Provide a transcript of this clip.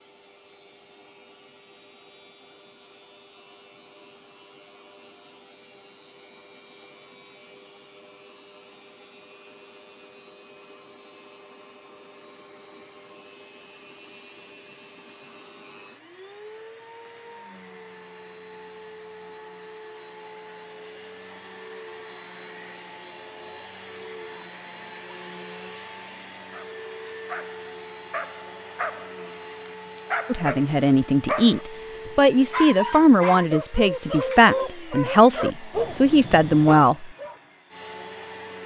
Having had anything to eat. But you see, the farmer wanted his pigs to be fat and healthy, so he fed them well.